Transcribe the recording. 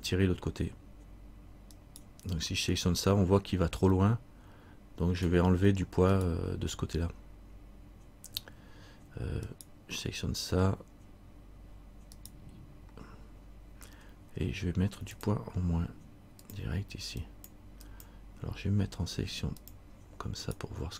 tirer l'autre côté. Donc si je sélectionne ça, on voit qu'il va trop loin. Donc je vais enlever du poids de ce côté-là. Je sélectionne ça. Et je vais mettre du poids en moins. Direct ici. Alors je vais me mettre en sélection comme ça pour voir